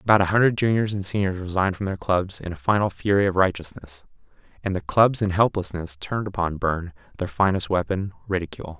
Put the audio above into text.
About 100 juniors and seniors resigned from their clubs in a final fury of righteousness, and the clubs in helplessness turned upon Byrne their finest weapon, ridicule.